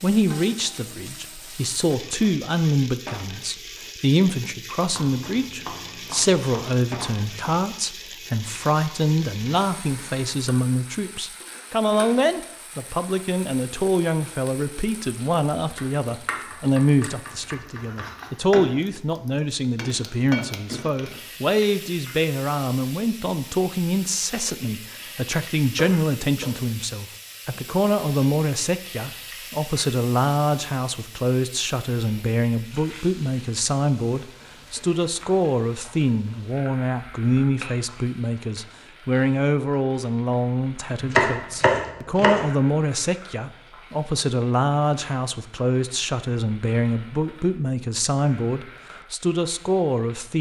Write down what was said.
When he reached the bridge, he saw 2 unlimbered guns, the infantry crossing the bridge, several overturned carts, and frightened and laughing faces among the troops. "Come along then," the publican and the tall young fellow repeated one after the other, and they moved up the street together. The tall youth, not noticing the disappearance of his foe, waved his bare arm and went on talking incessantly, attracting general attention to himself. At the corner of the Moresecchia, opposite a large house with closed shutters and bearing a bootmaker's signboard, stood a score of thin, worn-out, gloomy-faced bootmakers, wearing overalls and long, tattered coats. At the corner of the Moresecchia, opposite a large house with closed shutters and bearing a bootmaker's signboard, stood a score of thin